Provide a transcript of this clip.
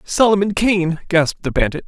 Solomon Kane, gasped the bandit.